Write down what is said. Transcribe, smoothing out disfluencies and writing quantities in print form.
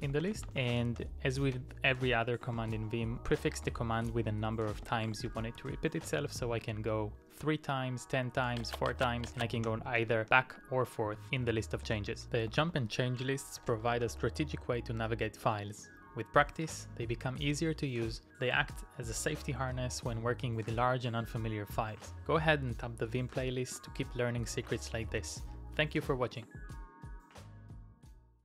in the list. And as with every other command in Vim, prefix the command with a number of times you want it to repeat itself. So I can go 3 times, 10 times, 4 times, and I can go either back or forth in the list of changes. The jump and change lists provide a strategic way to navigate files. With practice, they become easier to use. They act as a safety harness when working with large and unfamiliar files. Go ahead and tap the Vim playlist to keep learning secrets like this. Thank you for watching.